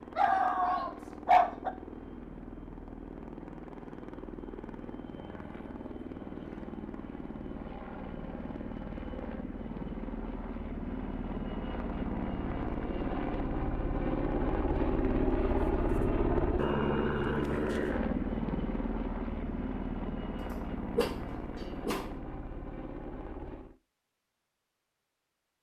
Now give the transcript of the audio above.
(no speech)